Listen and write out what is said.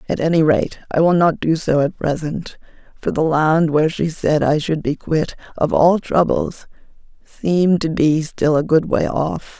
At any rate, I will not do so at present, for the land where she said I should be quit of all troubles seemed to be still a good way off.